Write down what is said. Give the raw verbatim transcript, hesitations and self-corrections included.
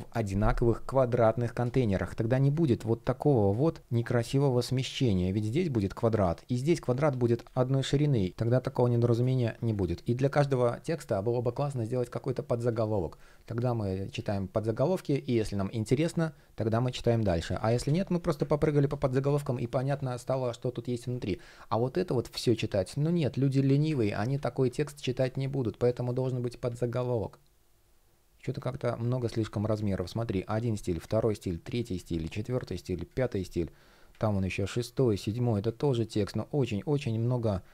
в одинаковых квадратных контейнерах. Тогда не будет вот такого вот некрасивого смещения. Ведь здесь будет квадрат, и здесь квадрат будет одной ширины. Тогда такого недоразумения не будет. И для каждого текста было бы классно сделать какой-то подзаголовок. Тогда мы читаем подзаголовки, и если нам интересно, тогда мы читаем дальше. А если нет, мы просто попрыгали по подзаголовкам, и понятно стало, что тут есть внутри. А вот это вот все читать, ну нет, люди ленивые, они такой текст читать не будут, поэтому должен быть подзаголовок. Что-то как-то много слишком размеров. Смотри, один стиль, второй стиль, третий стиль, четвертый стиль, пятый стиль. Там он еще шестой, седьмой, это тоже текст, но очень-очень много